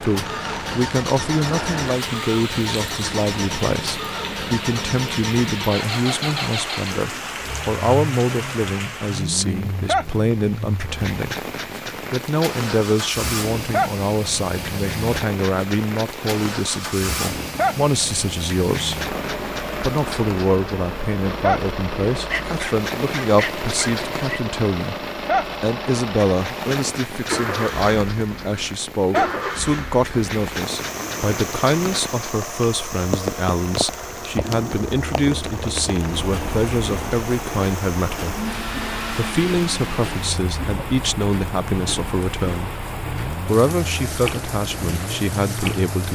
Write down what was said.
2. We can offer you nothing like the gaieties of this lively place. We can tempt you neither by amusement nor splendor, for our mode of living, as you see, is plain and unpretending. Yet no endeavors shall be wanting on our side to make Northanger Abbey not wholly disagreeable. Modesty such as yours. But not for the world will I paint it by open praise. Catherine, looking up, perceived Captain Tony, and Isabella, earnestly fixing her eye on him as she spoke, soon got his notice. By the kindness of her first friends, the Allens, she had been introduced into scenes where pleasures of every kind had met her. Her feelings, her preferences, had each known the happiness of a return. Wherever she felt attachment, she had been able to